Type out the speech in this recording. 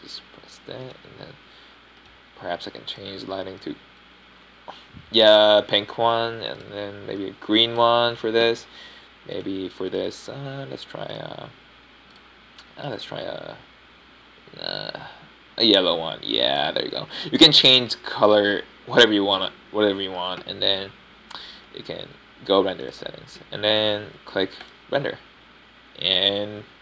Just press that, and then perhaps I can change lighting to pink one, and then maybe a green one for this. Maybe for this, let's try a yellow one. Yeah, there you go. You can change color whatever you want, and then you can go render settings, and then click render, and